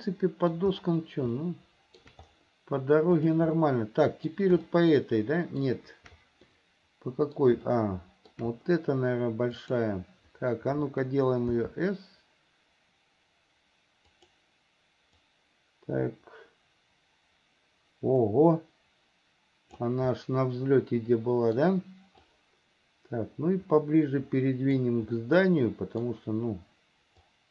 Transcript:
принципе, по доскам что, ну, по дороге нормально. Так, теперь вот по этой, да? Нет. По какой? А, вот это, наверное, большая. Так, а ну-ка делаем ее S. Так. Ого. Она аж на взлете где была, да? Так, ну и поближе передвинем к зданию, потому что, ну,